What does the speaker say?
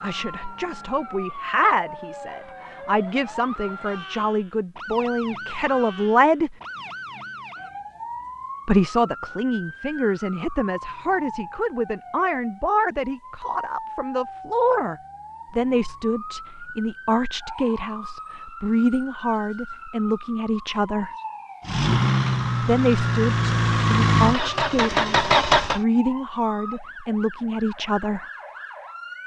I should just hope we had, he said. I'd give something for a jolly good boiling kettle of lead. But he saw the clinging fingers and hit them as hard as he could with an iron bar that he caught up from the floor. Then they stood in the arched gatehouse, breathing hard and looking at each other. Then they stood in the arched gatehouse, breathing hard and looking at each other.